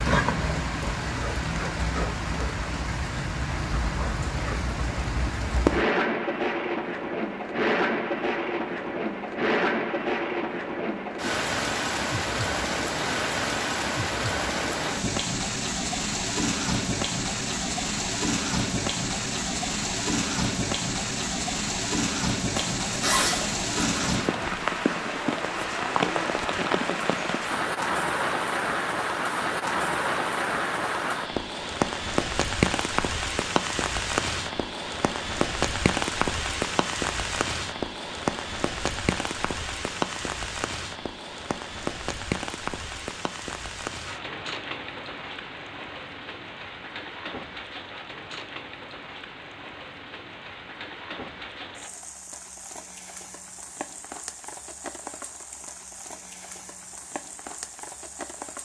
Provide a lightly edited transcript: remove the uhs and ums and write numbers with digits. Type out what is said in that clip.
(no speech)